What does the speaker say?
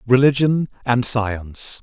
Religion and Science.